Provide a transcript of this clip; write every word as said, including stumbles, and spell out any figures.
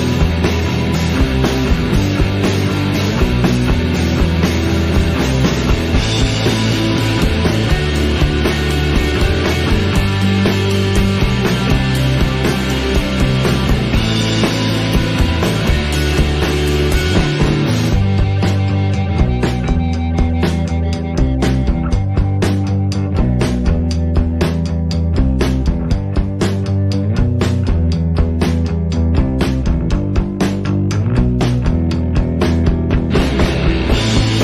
(no speech)